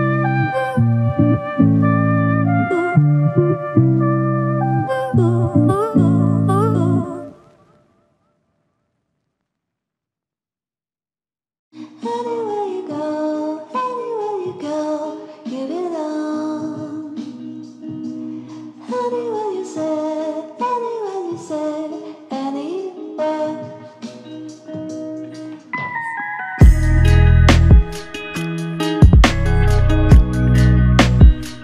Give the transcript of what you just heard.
(no speech)